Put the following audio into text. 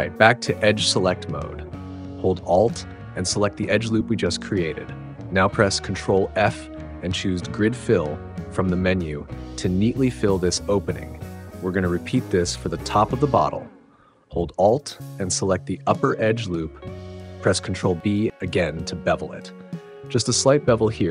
Right, back to Edge Select mode. Hold Alt and select the edge loop we just created. Now press Ctrl F and choose Grid Fill from the menu to neatly fill this opening. We're going to repeat this for the top of the bottle. Hold Alt and select the upper edge loop. Press Ctrl B again to bevel it. Just a slight bevel here.